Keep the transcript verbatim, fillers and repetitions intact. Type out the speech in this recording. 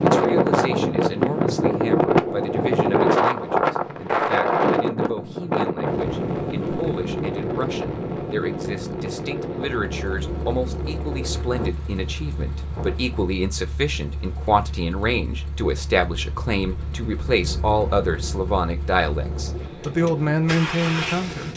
Its realization is enormously hampered by the division of its languages and the fact that in the Bohemian language, in Polish and in Russian, there exist distinct literatures almost equally splendid in achievement, but equally insufficient in quantity and range to establish a claim to replace all other Slavonic dialects. But the old man maintained the contrary.